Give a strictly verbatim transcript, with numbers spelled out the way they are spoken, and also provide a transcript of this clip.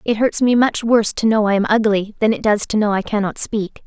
It hurts me much worse to know I am ugly than it does to know I cannot speak.